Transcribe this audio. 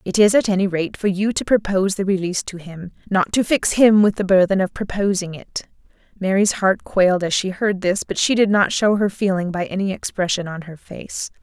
It is at any rate for you to propose the release to him, not to fix him with the burthen of proposing it." Mary's heart quailed as she heard this, but she did not show her feeling by any expression on her face.